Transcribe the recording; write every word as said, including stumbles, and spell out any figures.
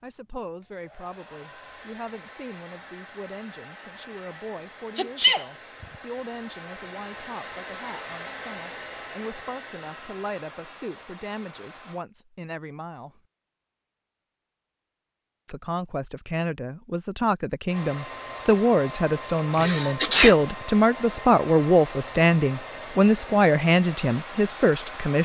I suppose, very probably, you haven't seen one of these wood engines since you were a boy forty years ago. The old engine with a Y top like a hat on its side, and with sparks enough to light up a suit for damages once in every mile. The conquest of Canada was the talk of the kingdom. The wards had a stone monument built to mark the spot where Wolfe was standing when the squire handed him his first commission.